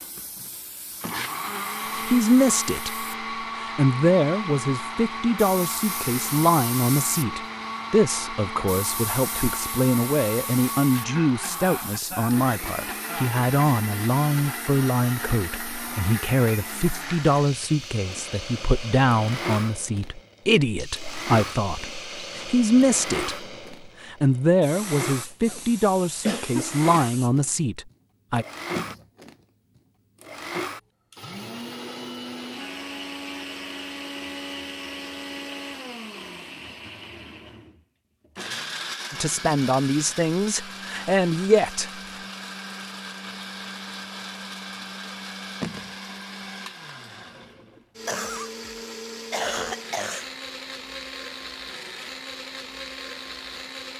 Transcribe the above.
He's missed it. And there was his $50 suitcase lying on the seat. This, of course, would help to explain away any undue stoutness on my part. He had on a long fur-lined coat, and he carried a $50 suitcase that he put down on the seat. Idiot, I thought. He's missed it. And there was his $50 suitcase lying on the seat. To spend on these things, and yet